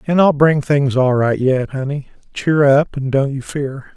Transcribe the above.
And I'll bring things all right yet, honey. Cheer up and don't you fear.